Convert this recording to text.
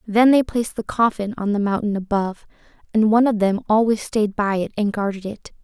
Then they placed the coffin on the mountain above, and one of them always stayed by it and guarded it.